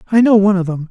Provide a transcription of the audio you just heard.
I know one of them.